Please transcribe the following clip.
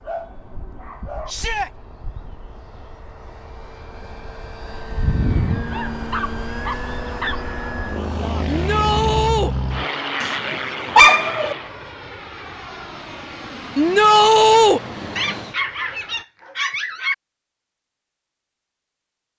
Shit! No! No!